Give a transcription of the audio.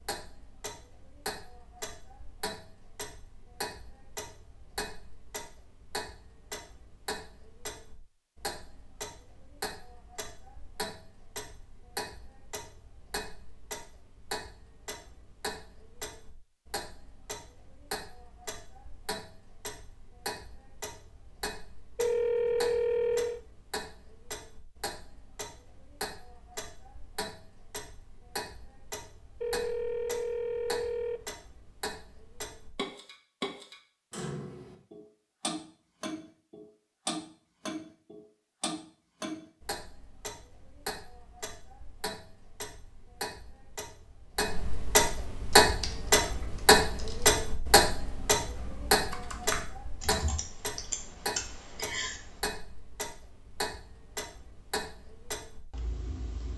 (no speech)